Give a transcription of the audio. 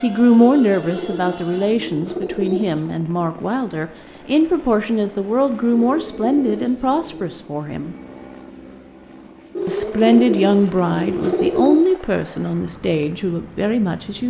He grew more nervous about the relations between him and Mark Wilder in proportion as the world grew more splendid and prosperous for him. The splendid young bride was the only person on the stage who looked very much as you